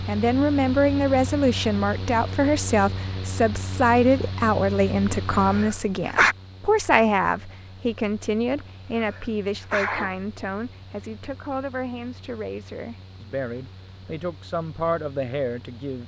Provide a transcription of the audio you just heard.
and then, remembering the resolution marked out for herself, subsided outwardly into calmness again. "Of course I have," he continued, in a peevish though kind tone, as he took hold of her hands to raise her. "Buried. They took some part of the hair to give